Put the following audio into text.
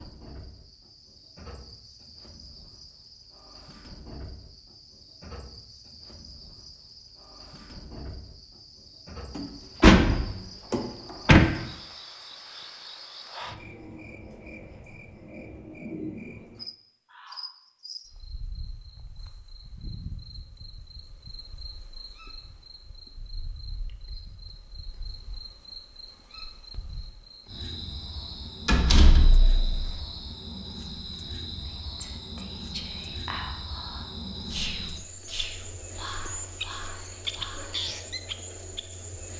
(no speech)